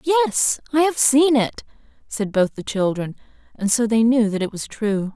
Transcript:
"Yes, I have seen it," said both the children, and so they knew that it was true.